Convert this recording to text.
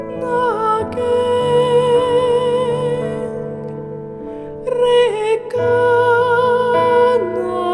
(no speech)